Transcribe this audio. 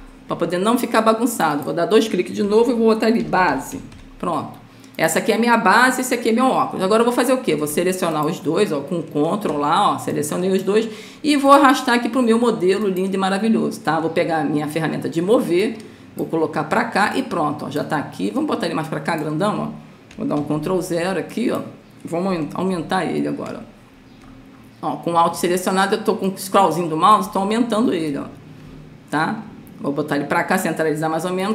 Para poder não ficar bagunçado. Vou dar 2 cliques de novo e vou botar ali, base. Pronto. Essa aqui é a minha base, esse aqui é meu óculos. Agora eu vou fazer o quê? Vou selecionar os dois, ó, com o Ctrl lá, ó, selecionei os dois e vou arrastar aqui para o meu modelo lindo e maravilhoso, tá? Vou pegar a minha ferramenta de mover, vou colocar para cá e pronto, ó, já tá aqui. Vamos botar ele mais para cá, grandão, ó. Vou dar um Ctrl 0 aqui, ó. Vamos aumentar ele agora, ó. Com o Alt selecionado, eu tô com o scrollzinho do mouse, tô aumentando ele, ó, tá? Vou botar ele para cá, centralizar mais ou menos.